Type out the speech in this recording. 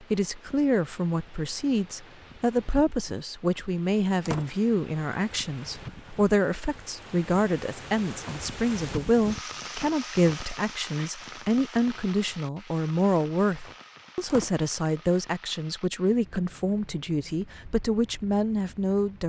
It is clear from what proceeds that the purposes which we may have in view in our actions, or their effects regarded as ends and springs of the will, cannot give to actions any unconditional or moral worth. Also set aside those actions which really conform to duty, but to which men have no